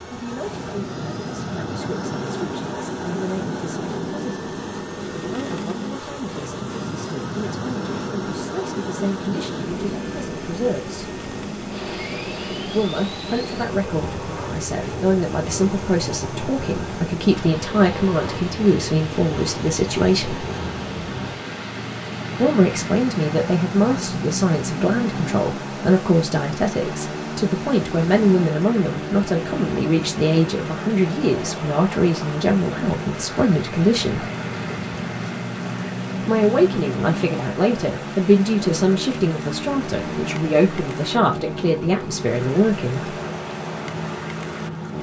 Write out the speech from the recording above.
Have you noticed recently manuscripts and inscriptions have been able to support everything, from old dinosaurs to prehistoric and it's managed to show precisely the same condition that our present preserves. Wilma, hunt for that record, I said, knowing that by the simple process of talking I could keep the entire command continuously informed as to the situation. Wilma explained to me that they had mastered the science of gland control, and of course dietetics, to the point where men and women among them not uncommonly reached the age of 100 years with arteries and general health in splendid condition. My awakening, I figured out later, had been due to some shifting of the strata, which reopened the shaft and cleared the atmosphere in the working.